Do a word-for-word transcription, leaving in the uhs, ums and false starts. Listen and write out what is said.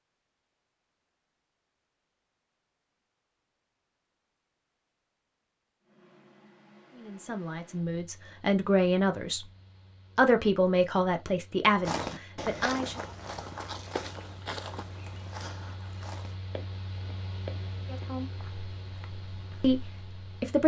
In some lights and moods, and grey in others. Other people may call that place the Avenue, but I should get home. If the